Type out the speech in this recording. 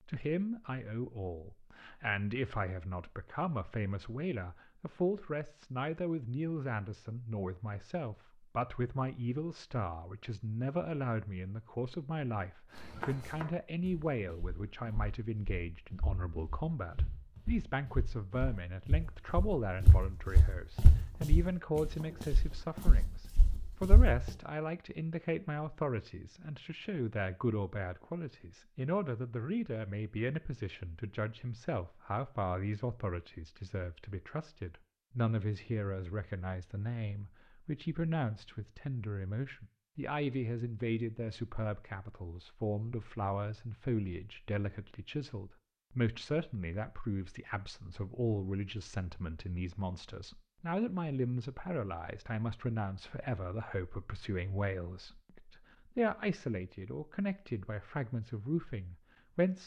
To him I owe all, and if I have not become a famous whaler, the fault rests neither with Niels Anderson nor with myself, but with my evil star, which has never allowed me in the course of my life to encounter any whale with which I might have engaged in honourable combat. These banquets of vermin at length trouble their involuntary host, and even cause him excessive sufferings. For the rest, I like to indicate my authorities, and to show their good or bad qualities, in order that the reader may be in a position to judge himself how far these authorities deserve to be trusted. None of his hearers recognize the name, which he pronounced with tender emotion. The ivy has invaded their superb capitals, formed of flowers and foliage delicately chiselled. Most certainly that proves the absence of all religious sentiment in these monsters. Now that my limbs are paralyzed, I must renounce for ever the hope of pursuing whales. They are isolated or connected by fragments of roofing, whence